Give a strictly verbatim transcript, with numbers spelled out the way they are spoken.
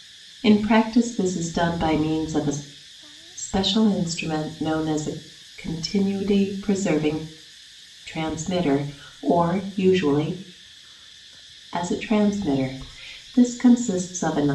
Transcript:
In practice, this is done by means of a special instrument known as a continuity-preserving transmitter, or usually as a transmitter. This consists of an